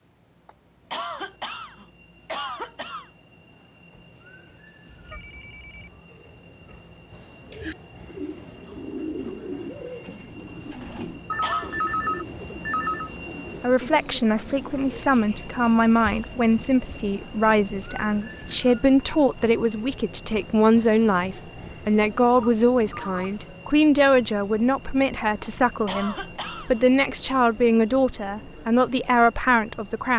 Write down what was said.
A reflection I frequently summon to calm my mind when sympathy rises to anger. She had been taught that it was wicked to take one's own life, and that God was always kind. Queen Dowager would not permit her to suckle him, but the next child being a daughter, and not the heir apparent of the crown,